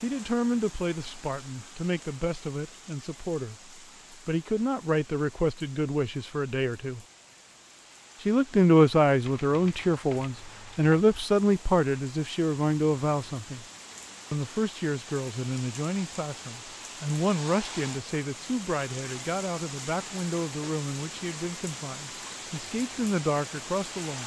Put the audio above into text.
He determined to play the Spartan, to make the best of it and support her, but he could not write the requested good wishes for a day or two. She looked into his eyes with her own tearful ones, and her lips suddenly parted as if she were going to avow something. When the first-year's girls in an adjoining classroom, and one rushed in to say that Sue Bridehead had got out of the back window of the room in which she had been confined, escaped in the dark across the lawn,